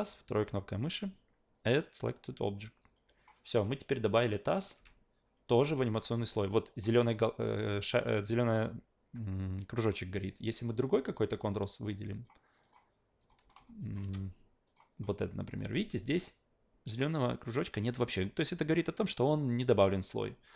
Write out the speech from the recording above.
второй кнопкой мыши Add Selected Object. Все, мы теперь добавили таз тоже в анимационный слой. Вот зеленый кружочек горит. Если мы другой какой-то контур выделим, вот это, например, видите, здесь зеленого кружочка нет вообще. То есть это говорит о том, что он не добавлен в слой.